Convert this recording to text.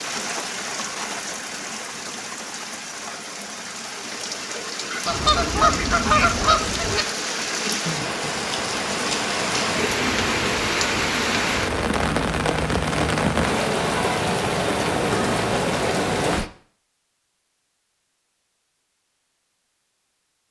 (no speech)